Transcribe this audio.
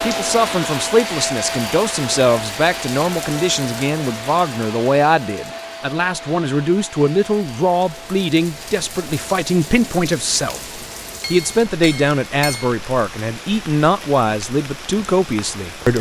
People suffering from sleeplessness can dose themselves back to normal conditions again with Wagner the way I did. At last one is reduced to a little, raw, bleeding, desperately fighting pinpoint of self. He had spent the day down at Asbury Park and had eaten not wisely but too copiously.